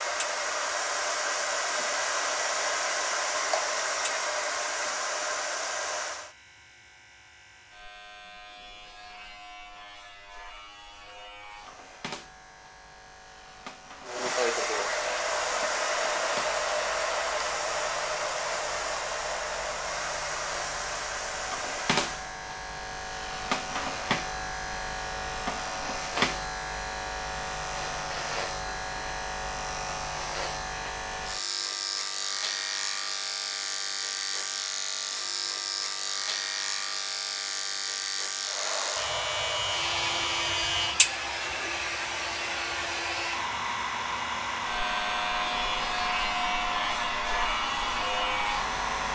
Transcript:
(no speech)